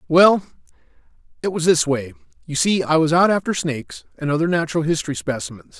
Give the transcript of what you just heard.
Well, it was this way. You see, I was out after snakes and other natural history specimens.